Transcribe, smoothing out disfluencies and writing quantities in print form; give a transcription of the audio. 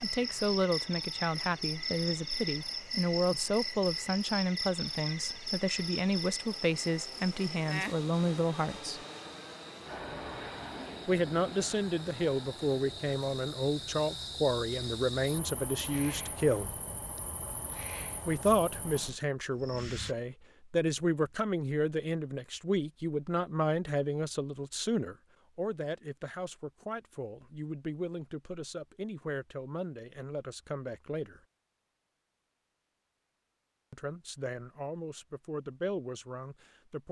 It takes so little to make a child happy that it is a pity, in a world so full of sunshine and pleasant things, that there should be any wistful faces, empty hands, or lonely little hearts. We had not descended the hill before we came on an old chalk quarry and the remains of a disused kiln. We thought, Mrs. Hampshire went on to say, that as we were coming here the end of next week, you would not mind having us a little sooner, or that if the house were quite full, you would be willing to put us up anywhere till Monday and let us come back later. Then, almost before the bell was rung, the